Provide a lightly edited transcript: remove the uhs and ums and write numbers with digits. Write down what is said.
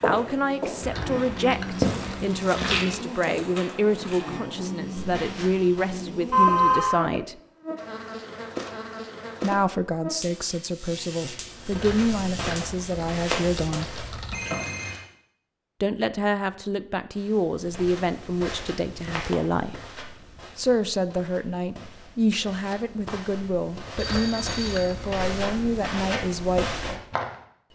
How can I accept or reject? Interrupted Mr. Bray with an irritable consciousness that it really rested with him to decide. Now, for God's sake, said Sir Percival, forgive me mine offences that I have here done. Don't let her have to look back to yours as the event from which to date a happier life. Sir, said the hurt knight, ye shall have it with a good will, but ye must beware, for I warn you that night is white.